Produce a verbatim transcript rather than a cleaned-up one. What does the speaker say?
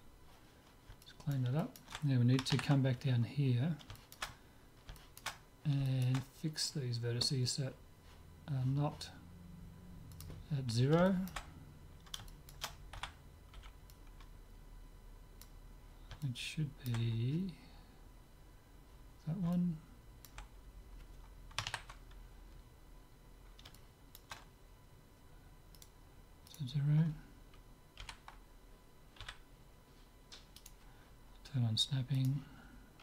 Let's clean that up. Now we need to come back down here and fix these vertices that are not at zero. It should be that one. So zero. Turn on snapping.